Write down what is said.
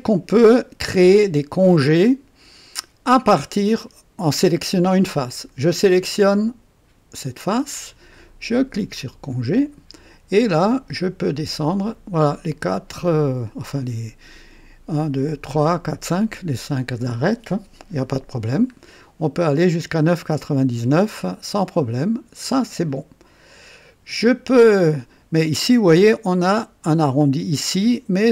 qu'on peut créer des congés à partir en sélectionnant une face. Je sélectionne cette face, je clique sur congé et là je peux descendre, voilà les 4, enfin les 1, 2, 3, 4, 5, les 5 arrêtent, il n'y a pas de problème. On peut aller jusqu'à 9,99 sans problème, ça c'est bon. Je peux, mais ici vous voyez on a un arrondi ici, mais